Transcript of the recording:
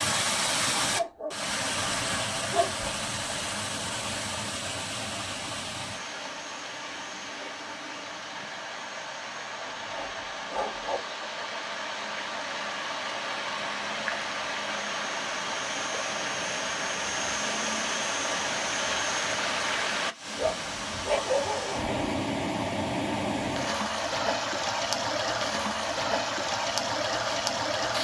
(no speech)